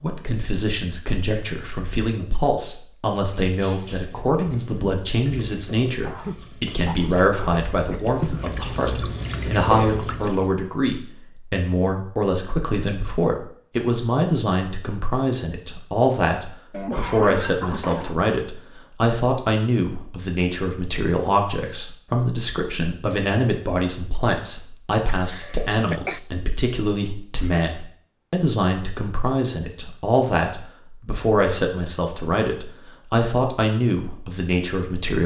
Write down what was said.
What can physicians conjecture from feeling the pulse, unless they know that according as the blood changes its nature, it can be rarefied by the warmth of the heart, in a higher or lower degree, and more or less quickly than before? It was my design to comprise in it all that, before I set myself to write it, I thought I knew of the nature of material objects. From the description of inanimate bodies and plants, I passed to animals, and particularly to man. I designed to comprise in it all that, before I set myself to write it, I thought I knew of the nature of material